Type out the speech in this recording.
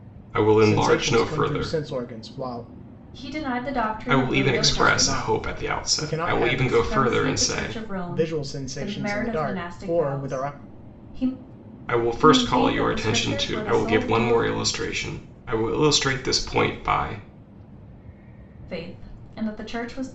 I will enlarge no further. Sense organs. Wow. He denied the doctrine. I will even express a hope at the outset. I will even go further and say visual sensations in the dark, or with our. I will first call your attention to. I will give one more illustration. I will illustrate this point by faith, and that the church was